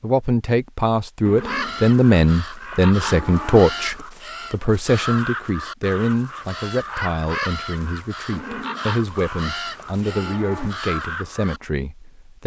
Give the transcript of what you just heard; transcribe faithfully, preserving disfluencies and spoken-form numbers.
The wapentake passed through it, then the men, then the second torch. The procession decreased therein like a reptile entering his retreat for his weapon under the reopened gate of the cemetery.